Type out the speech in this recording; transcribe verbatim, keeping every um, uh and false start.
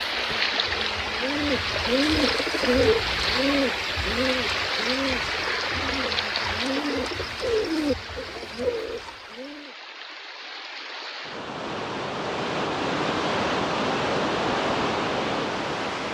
(no speech)